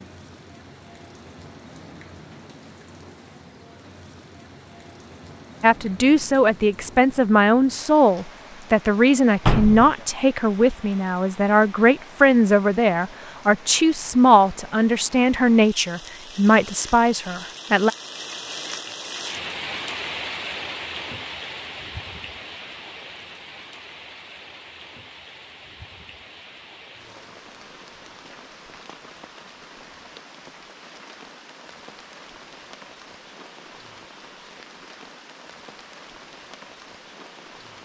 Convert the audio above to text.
have to do so at the expense of my own soul, that the reason I cannot take her with me now is that our great friends over there are too small to understand her nature and might despise her. At last,